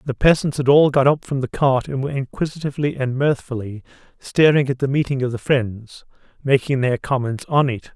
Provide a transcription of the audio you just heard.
The peasants had all got up from the cart and were inquisitively and mirthfully staring at the meeting of the friends, making their comments on it.